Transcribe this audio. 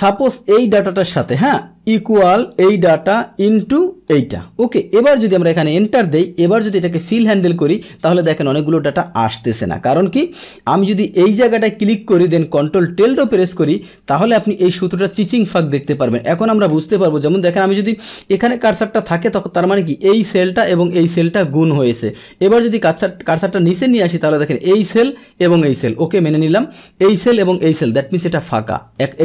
suppose এই ডাটাটার সাথে হ্যাঁ ইকুয়াল এই ডাটা ইনটু এইটা ওকে এবার যদি আমরা এখানে এন্টার দেই এবার যদি এটাকে ফিল হ্যান্ডেল করি তাহলে দেখেন অনেকগুলো ডাটা আসতেছে না কারণ কি আমি যদি এই জায়গাটায় ক্লিক করি দেন কন্ট্রোল টেলটা প্রেস করি তাহলে আপনি এই সূত্রটা চিচিং ফাঁক দেখতে পারবেন এখন আমরা বুঝতে পারবো যেমন দেখেন আমি যদি এখানে কার্সারটা থাকে তখন তার মানে কি এই সেলটা এবং এই সেলটা গুণ হয়েছে এবার যদি কার্সারটা নিচে নিয়ে আসি তাহলে দেখেন এই সেল এবং এই সেল ওকে মেনে নিলাম এই সেল এবং এই সেল দ্যাট মিনস এটা ফাঁকা